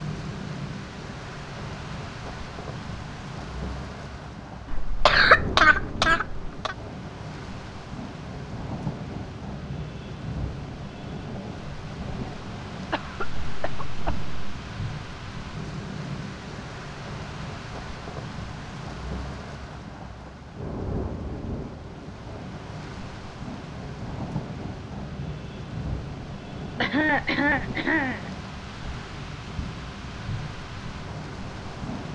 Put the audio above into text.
(no speech)